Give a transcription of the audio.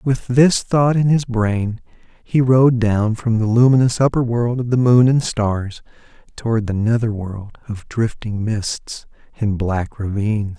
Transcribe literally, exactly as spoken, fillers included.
With this thought in his brain, he rode down from the luminous upper world of the moon and stars toward the nether world of drifting mists and black ravines.